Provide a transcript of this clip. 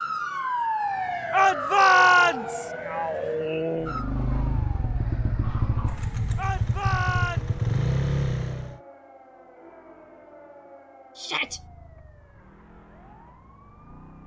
Advance! Advance! Shit!